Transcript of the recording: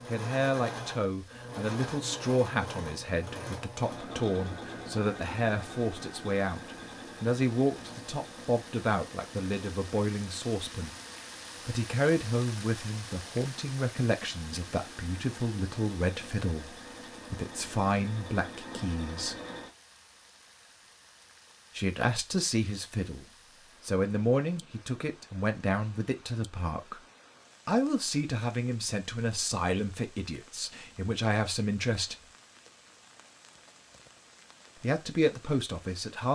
He had hair like tow, and a little straw hat on his head with the top torn, so that the hair forced its way out, and as he walked the top bobbed about like the lid of a boiling saucepan. But he carried home with him the haunting recollections of that beautiful little red fiddle, with its fine black keys. She had asked to see his fiddle, so in the morning he took it and went down with it to the park. I will see to having him sent to an asylum for idiots, in which I have some interest. He had to be at the post office at